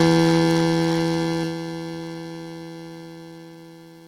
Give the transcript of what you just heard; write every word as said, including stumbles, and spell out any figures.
(no speech)